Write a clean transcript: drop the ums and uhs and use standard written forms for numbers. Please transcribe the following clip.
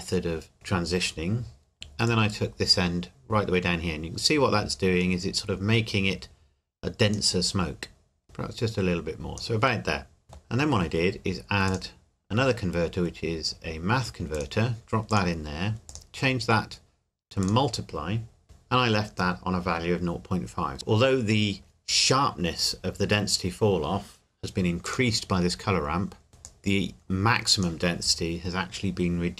method of transitioning, and then I took this end right the way down here, and you can see what that's doing is it's sort of making it a denser smoke, perhaps just a little bit more, so about there. And then what I did is add another converter, which is a math converter, drop that in there, change that to multiply, and I left that on a value of 0.5. Although the sharpness of the density fall off has been increased by this color ramp, the maximum density has actually been reduced